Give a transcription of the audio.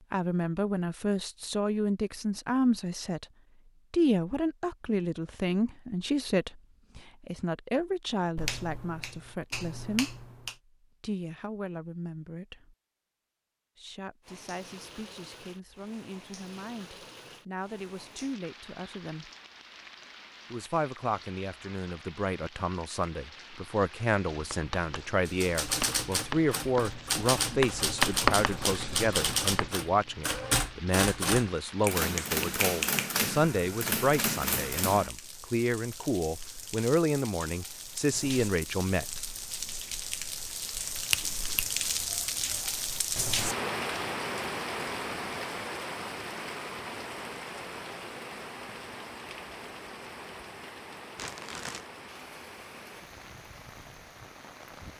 I remember when I first saw you in Dixon's arms, I said, "Dear, what an ugly little thing." And she said, "It's not every child that's like Master Fred, bless him." Dear, how well I remember it. Sharp, decisive speeches came thronging into her mind, now that it was too late to utter them. It was 5 o'clock in the afternoon of the bright autumnal Sunday, before a candle was sent down to try the air, while 3 or 4 rough faces stood crowded close together, attentively watching it, the man at the windlass lowering as they were told. The Sunday was a bright Sunday in autumn, clear and cool, when early in the morning, Sissy and Rachel met.